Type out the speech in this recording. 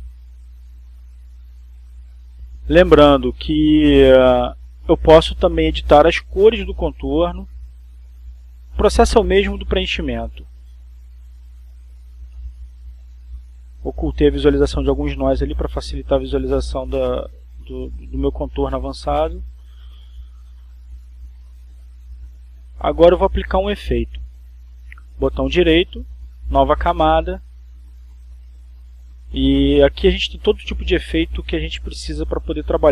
Lembrando que eu posso também editar as cores do contorno. O processo é o mesmo do preenchimento. Ocultei a visualização de alguns nós ali para facilitar a visualização do meu contorno avançado. Agora eu vou aplicar um efeito. Botão direito, nova camada. E aqui a gente tem todo tipo de efeito que a gente precisa para poder trabalhar.